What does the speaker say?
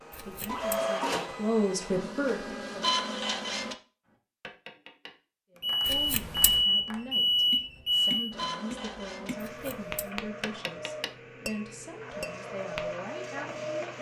Closed with birth. At night. Sometimes the girls are hidden under bushes, and sometimes they are right out in the